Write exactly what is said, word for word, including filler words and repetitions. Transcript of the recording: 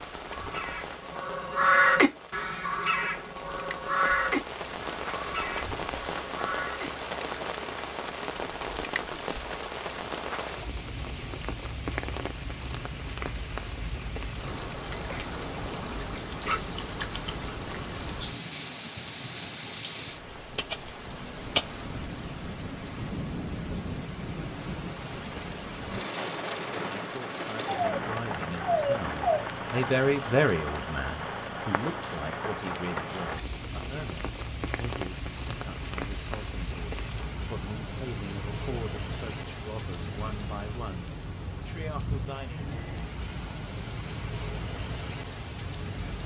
Driving in town, a very, very old man, who looked like what he really was, a hermit, a deity set up by the sultan's orders for the impaling of a horde of Turkish robbers one by one. Patriarchal dining.